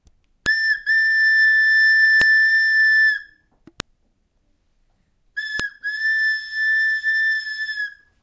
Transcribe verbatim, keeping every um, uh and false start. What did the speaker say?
(no speech)